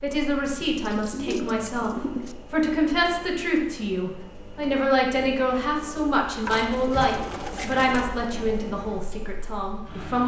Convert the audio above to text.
It is a receipt I must take myself. For to confess the truth to you, I never liked any girl half so much in my whole life. But I must let you into the whole secret, Tom. From